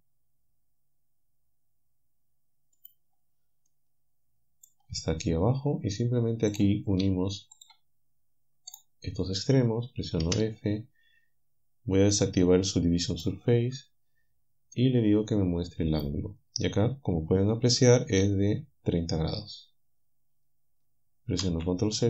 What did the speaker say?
Está aquí abajo y simplemente aquí unimos estos extremos, presiono F, voy a desactivar el Subdivision Surface y le digo que me muestre el ángulo. Y acá, como pueden apreciar, es de 30 grados. Presiono Ctrl Z